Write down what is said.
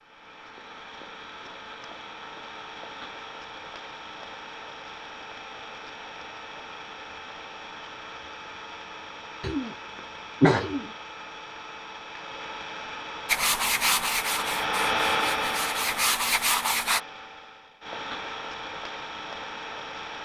(no speech)